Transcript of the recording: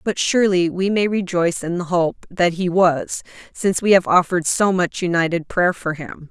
But surely we may rejoice in the hope that he was, since we have offered so much united prayer for him.